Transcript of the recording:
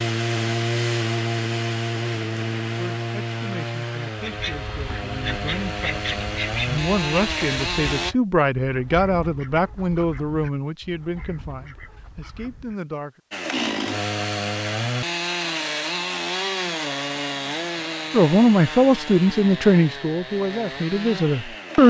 For exclamations from the Pittsfield children and Granny Fox, and one rushed in to say that Two Bright Head had got out of the back window of the room in which he had been confined, escaped in the dark of one of my fellow students in the training school who has asked me to visit her.